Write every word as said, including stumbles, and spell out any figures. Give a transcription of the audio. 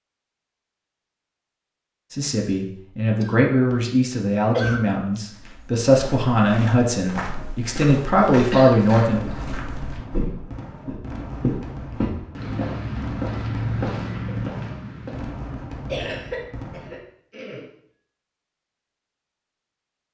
Mississippi, and of the great rivers east of the Allegheny Mountains, the Susquehanna and Hudson, extended probably farther north and